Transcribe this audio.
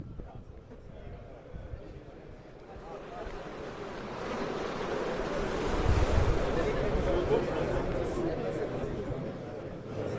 (no speech)